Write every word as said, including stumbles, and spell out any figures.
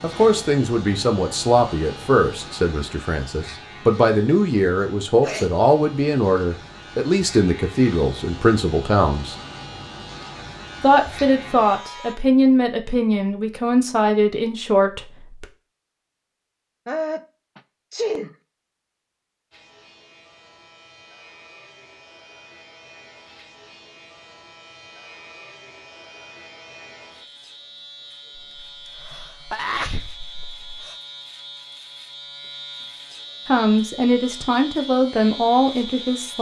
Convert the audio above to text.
Of course things would be somewhat sloppy at first, said Mister Francis, but by the new year it was hoped that all would be in order, at least in the cathedrals and principal towns. Thought fitted thought, opinion met opinion, we coincided, in short. Uh, two. Comes, and it is time to load them all into his